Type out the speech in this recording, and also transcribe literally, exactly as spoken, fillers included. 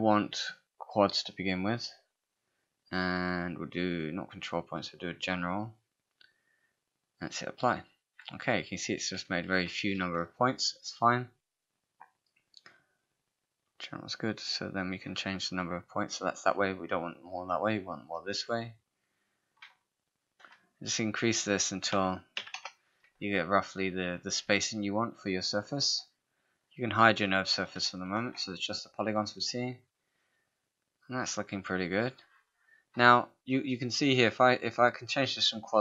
want quads to begin with, and we'll do not control points, we'll do a general. Let's hit apply. Okay, you can see it's just made very few number of points. It's fine. General's good. So then we can change the number of points. So that's that way. We don't want more that way. We want more this way. Just increase this until you get roughly the the spacing you want for your surface. You can hide your nerve surface for the moment, so it's just the polygons we're seeing, and that's looking pretty good. Now you you can see here if I if I can change this from quad